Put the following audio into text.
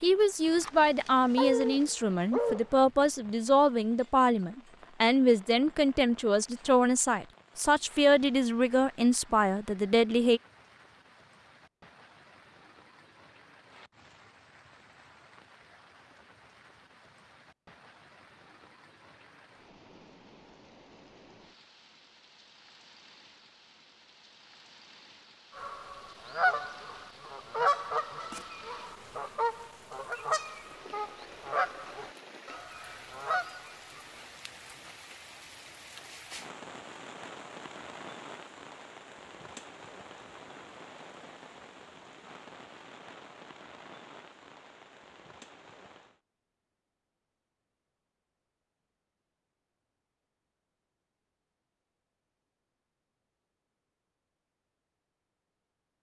He was used by the army as an instrument for the purpose of dissolving the parliament, and was then contemptuously thrown aside. Such fear did his rigor inspire that the deadly hate